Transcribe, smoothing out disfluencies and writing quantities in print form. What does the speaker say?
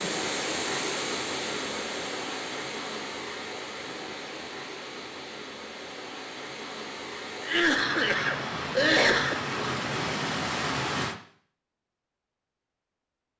(no speech)